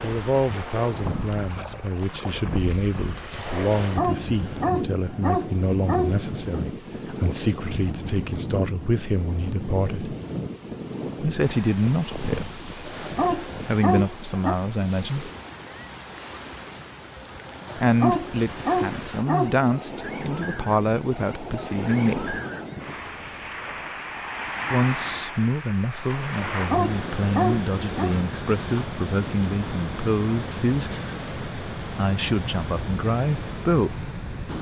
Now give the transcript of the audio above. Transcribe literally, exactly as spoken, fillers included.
will evolve a thousand plans by which he should be enabled to prolong the sea until it might be no longer necessary, and secretly to take his daughter with him when he departed. Miss Etty did not appear. Having been up for some hours, I imagine. And little Handsome danced into the parlour without perceiving me. Once more the muscle of her very plain, doggedly inexpressive, provokingly composed phiz, I should jump up and cry, "Boo!"